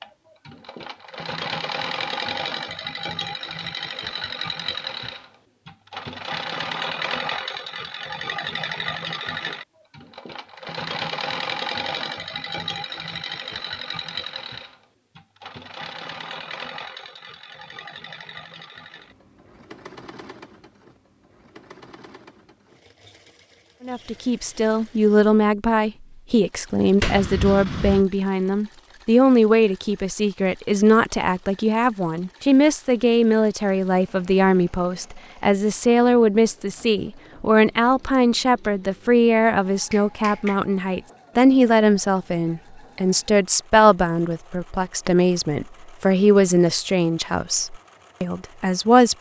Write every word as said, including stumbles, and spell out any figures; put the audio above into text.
"Enough to keep still, you little magpie," he exclaimed as the door banged behind them. "The only way to keep a secret is not to act like you have one." She missed the gay military life of the army post, as the sailor would miss the sea, or an Alpine shepherd the free air of his snow-capped mountain heights. Then he let himself in, and stood spellbound with perplexed amazement, for he was in a strange house. As was